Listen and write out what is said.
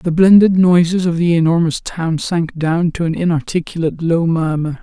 The blended noises of the enormous town sank down to an inarticulate low murmur.